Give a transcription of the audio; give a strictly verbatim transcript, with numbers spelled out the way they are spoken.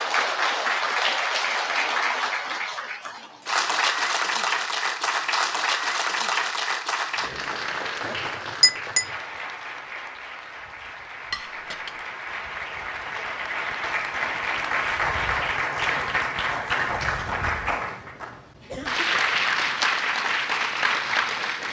(no speech)